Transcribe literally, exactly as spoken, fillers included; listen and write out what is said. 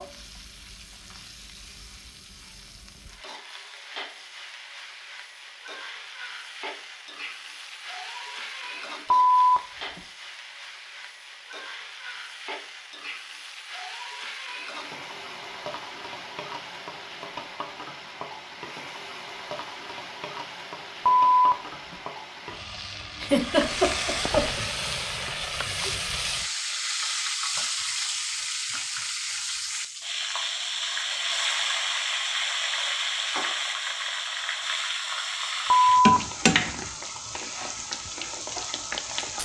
(no speech)